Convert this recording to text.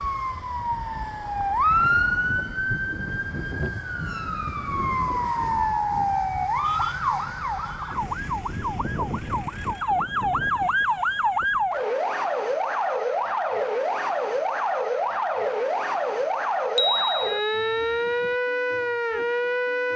(no speech)